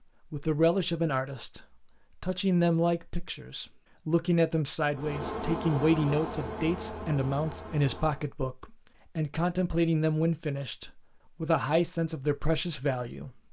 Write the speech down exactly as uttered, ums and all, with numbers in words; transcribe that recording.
with the relish of an artist, touching them like pictures, looking at them sideways, taking weighty notes of dates and amounts in his pocketbook, and contemplating them when finished, with a high sense of their precious value.